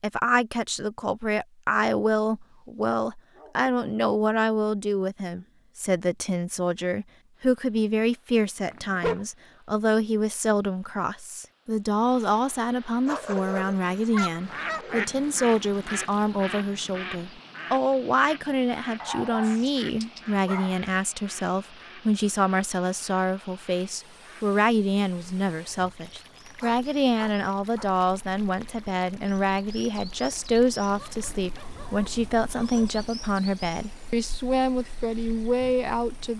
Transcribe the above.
If I catch the culprit, I don't know what I will do with him," said the tin soldier, who could be very fierce at times, although he was seldom cross. The dolls all sat upon the floor around Raggedy Ann, the tin soldier with his arm over her shoulder. "Oh, why couldn't it have chewed on me?" Raggedy Ann asked herself when she saw Marcella's sorrowful face, for Raggedy Ann was never selfish. Raggedy Ann and all the dolls then went to bed, and Raggedy had just dozed off to sleep when she felt something jump upon her bed. She swam with Freddie way out to